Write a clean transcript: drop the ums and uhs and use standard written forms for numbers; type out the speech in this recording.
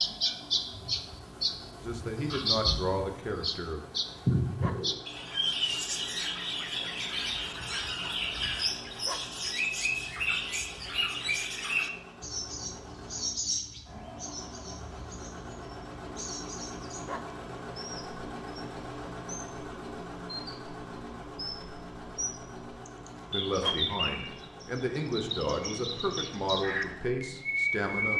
Just that he did not draw the character of been left behind, and the English dog was a perfect model for pace, stamina,